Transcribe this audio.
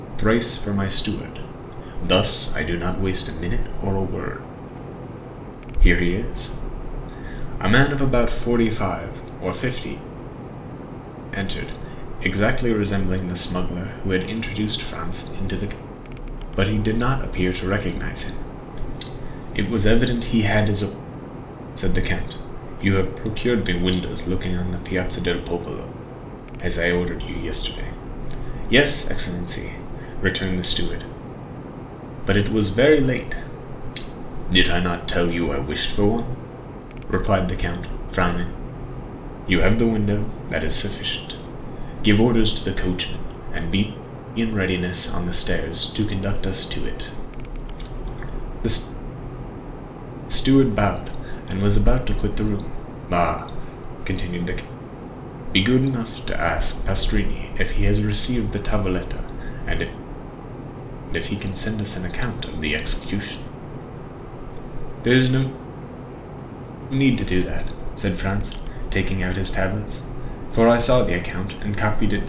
Thrice for my steward. Thus I do not waste a minute or a word. Here he is. A man of about 45 or 50. Entered, exactly resembling the smuggler who had introduced Franz into the... But he did not appear to recognize him. It was evident he had his... said the Count. You have procured me windows looking on the Piazza del Popolo, as I ordered you yesterday. Yes, Excellency, returned the steward. But it was very late. Did I not tell you I wished for one? Replied the Count, frowning. You have the window, that is sufficient. Give orders to the coachman, and be in readiness on the stairs to conduct us to it. The steward bowed, and was about to quit the room. Ah, continued the Count, be good enough to ask Pastrini if he has received the tavoletta, and if he can send us an account of the execution. There is no need to do that, said Franz, taking out his tablets, for I saw the account and copied it